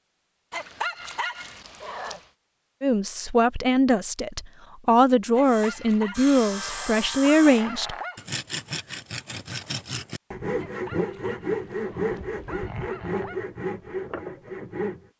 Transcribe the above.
Rooms swept and dusted, all the drawers in the bureaus freshly arranged.